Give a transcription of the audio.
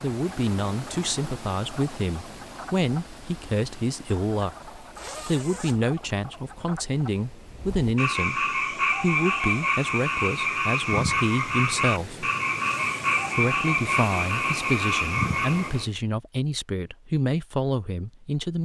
there would be none to sympathise with him when he cursed his ill luck. There would be no chance of contending with an innocent who would be as reckless as was he himself. Correctly define his position and the position of any spirit who may follow him into the